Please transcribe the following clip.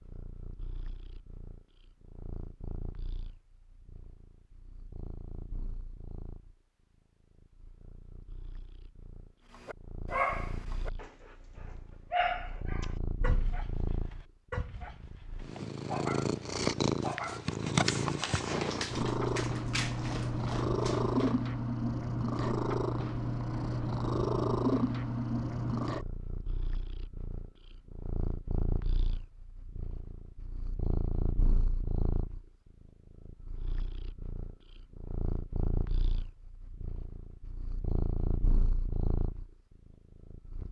(no speech)